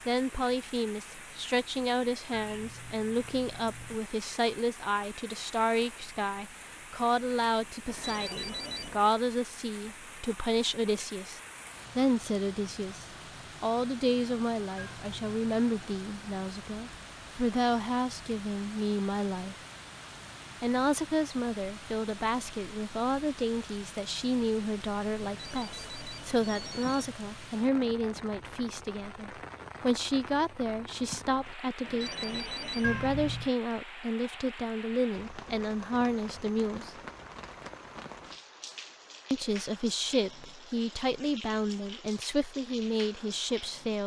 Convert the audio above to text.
Then Polyphemus, stretching out his hands and looking up with his sightless eye to the starry sky, called aloud to Poseidon, god of the sea, to punish Odysseus. Then said Odysseus, "All the days of my life I shall remember thee, Nausicaa, for thou hast given me my life." And Nausicaa's mother filled a basket with all the dainties that she knew her daughter liked best, so that Nausicaa and her maidens might feast together. When she got there, she stopped at the gateway, and her brothers came out and lifted down the linen and unharnessed the mules. Inches of his ship, he tightly bound them, and swiftly he made his ship sail